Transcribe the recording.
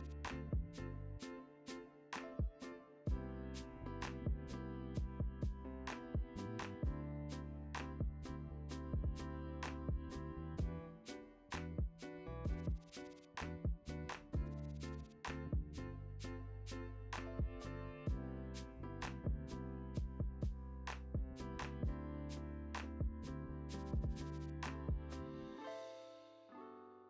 (no speech)